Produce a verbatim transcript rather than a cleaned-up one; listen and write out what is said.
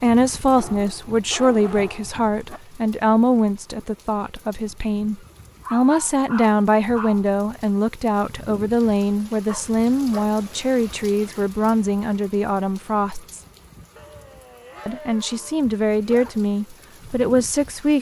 Anna's falseness would surely break his heart, and Alma winced at the thought of his pain. Alma sat down by her window and looked out over the lane where the slim, wild cherry trees were bronzing under the autumn frosts. And she seemed very dear to me, but it was six weeks